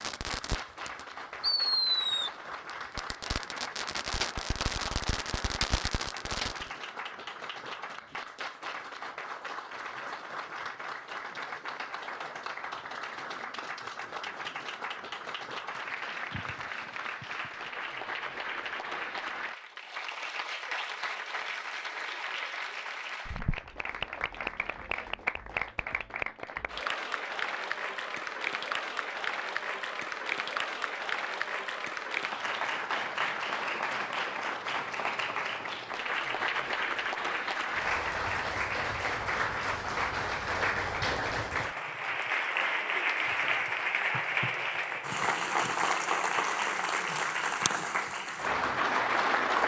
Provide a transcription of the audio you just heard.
(no speech)